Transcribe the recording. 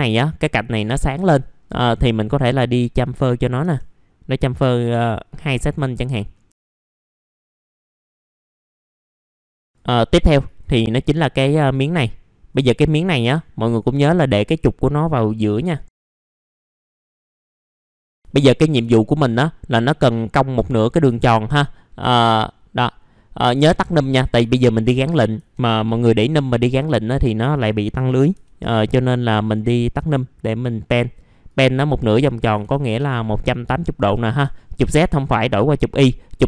này á, cái cạnh này nó sáng lên thì mình có thể là đi chamfer cho nó nè, để chamfer 2 segment chẳng hạn. Tiếp theo thì nó chính là cái miếng này. Bây giờ cái miếng này á, mọi người cũng nhớ là để cái trục của nó vào giữa nha. Bây giờ cái nhiệm vụ của mình á là nó cần cong một nửa cái đường tròn ha. Nhớ tắt num nha, tại bây giờ mình đi gắn lệnh mà mọi người để num mà đi gắn lệnh á, thì nó lại bị tăng lưới. Cho nên là mình đi tắt num để mình pen nó một nửa vòng tròn, có nghĩa là 180 độ nè ha. Trục Z không phải đổi qua trục Y. Trục